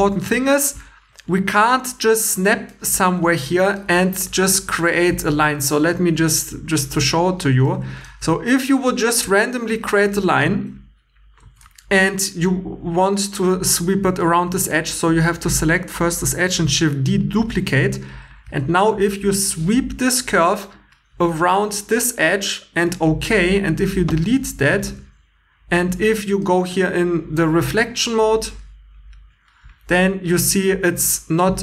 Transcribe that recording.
important thing is we can't just snap somewhere here and just create a line. So let me just to show it to you. So if you would just randomly create a line and you want to sweep it around this edge, so you have to select first this edge and Shift D, duplicate. And now if you sweep this curve around this edge and OK, and if you delete that, and if you go here in the reflection mode, then you see it's not